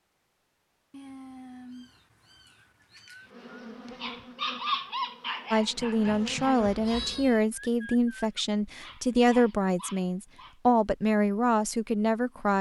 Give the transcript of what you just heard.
Obliged to lean on Charlotte, and her tears gave the infection to the other bridesmaids, all but Mary Ross, who could never cry